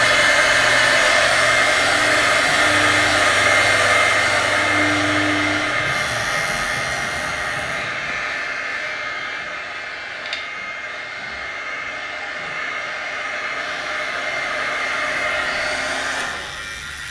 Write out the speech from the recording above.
(no speech)